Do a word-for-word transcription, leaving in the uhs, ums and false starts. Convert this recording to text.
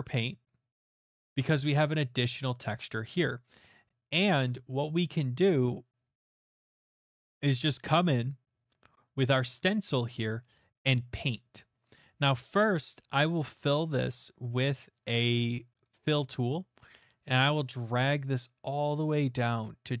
paint because we have an additional texture here. And what we can do is just come in with our stencil here and paint. Now, first, I will fill this with a fill tool, and I will drag this all the way down to